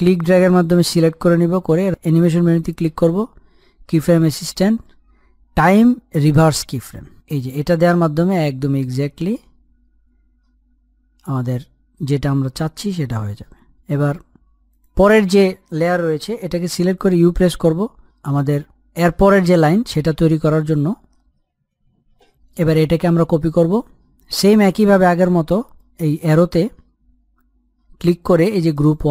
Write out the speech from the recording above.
Click ড্র্যাগের মাধ্যমে select করে নিব, করে অ্যানিমেশন মেনুতে ক্লিক করব, keyframe assistant, time reverse keyframe, এই যে এটা দেওয়ার মাধ্যমে একদম এক্স্যাক্টলি আমাদের যেটা আমরা চাচ্ছি সেটা হয়ে যাবে। এবার পরের যে লেয়ার রয়েছে এটাকে সিলেক্ট করে ইউ প্রেস করব আমাদের এরপরের যে লাইন সেটা তৈরি করার জন্য। এবার এটাকে আমরা কপি করব, সেম একইভাবে আগের মতো এই অ্যারোতে ক্লিক করে এই যে গ্রুপ